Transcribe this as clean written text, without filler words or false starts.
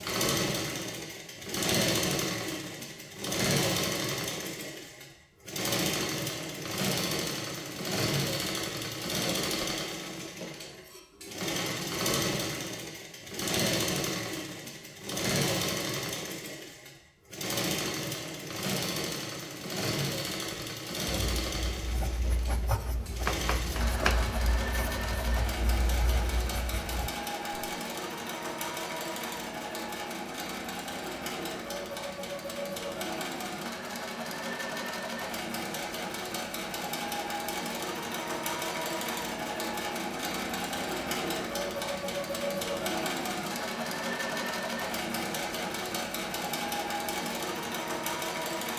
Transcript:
(no speech)